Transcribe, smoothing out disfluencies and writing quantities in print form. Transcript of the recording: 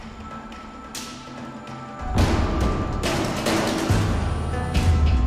(no speech)